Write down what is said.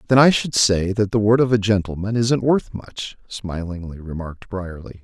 "Then I should say that the word of a gentleman isn't worth much," smilingly remarked Brierly.